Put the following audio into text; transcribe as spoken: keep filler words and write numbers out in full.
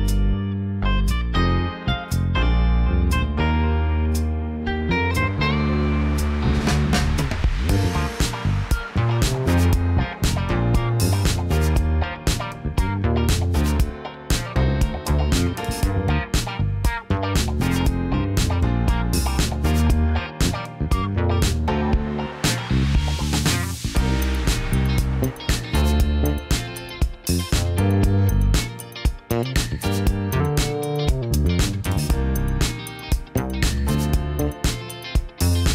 (no speech)